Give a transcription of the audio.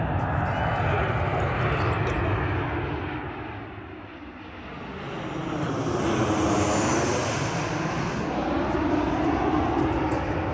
(no speech)